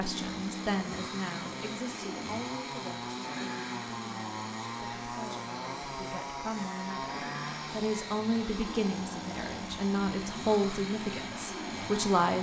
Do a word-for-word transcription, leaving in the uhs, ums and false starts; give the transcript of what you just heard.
Questions then as now existed only for those who believed in marriage, that the pleasures beget from one another, that is only the beginnings of marriage, and not its whole significance, which lies